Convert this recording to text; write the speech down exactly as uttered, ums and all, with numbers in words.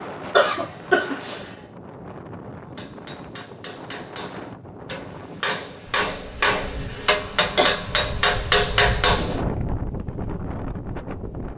(no speech)